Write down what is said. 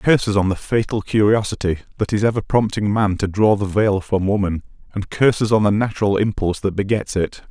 curses on the fatal curiosity that is ever prompting man to draw the veil from woman, and curses on the natural impulse that begets it.